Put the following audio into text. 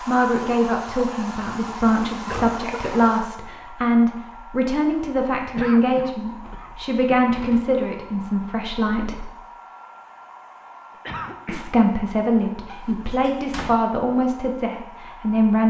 Margaret gave up talking about this branch of the subject at last, and, returning to the fact of the engagement, she began to consider it in some fresh light. "Scamp as ever lived, who plagued his father almost to death, and then ran